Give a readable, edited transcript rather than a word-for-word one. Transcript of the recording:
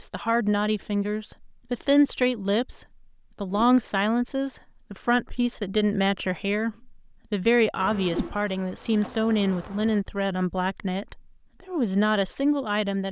lips, the hard knotty fingers, the thin straight lips, the long silences, the front piece that didn't match her hair, the very obvious parting that seemed sewn in with linen thread on black net. There was not a single item that